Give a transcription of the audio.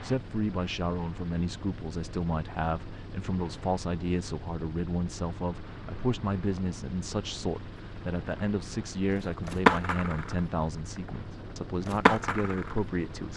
Set free by Charon from any scruples I still might have, and from those false ideas so hard to rid oneself of, I pushed my business in such sort that at the end of 6 years I could lay my hand on 10,000 sequins. It was not altogether appropriate to